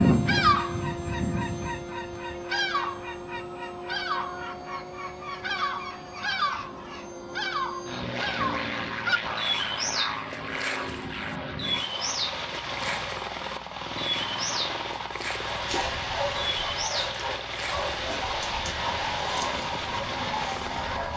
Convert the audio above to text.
(no speech)